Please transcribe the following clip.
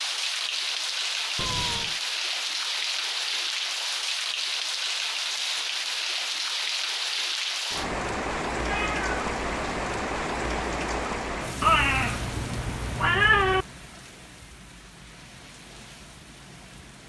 (no speech)